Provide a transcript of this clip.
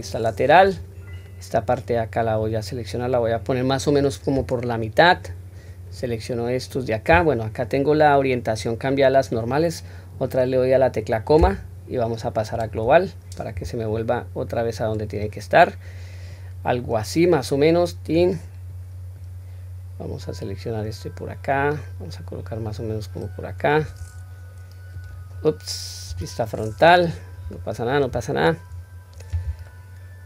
Esta lateral, esta parte de acá la voy a seleccionar, la voy a poner más o menos como por la mitad. Selecciono estos de acá. Bueno, acá tengo la orientación cambiada a las normales. Otra vez le doy a la tecla coma y vamos a pasar a global para que se me vuelva otra vez a donde tiene que estar. Algo así más o menos. Vamos a seleccionar este por acá. Vamos a colocar más o menos como por acá. Ups, vista frontal. No pasa nada, no pasa nada.